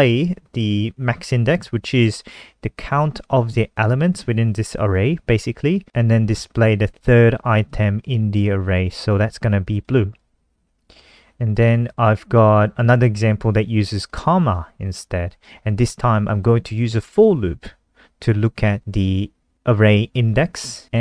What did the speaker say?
the max index, which is the count of the elements within this array basically, and then display the third item in the array, so that's going to be blue. And then I've got another example that uses comma instead, and this time I'm going to use a for loop to look at the array index